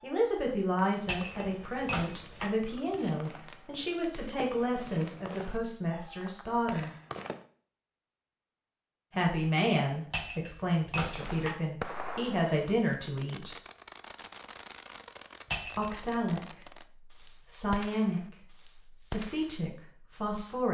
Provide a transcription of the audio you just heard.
Elizabeth Eliza had a present of a piano, and she was to take lessons of the postmaster's daughter. "Happy man!" exclaimed Mr. Peterkin. "He has a dinner to eat." Oxalic, cyanic, acetic, phosphoric.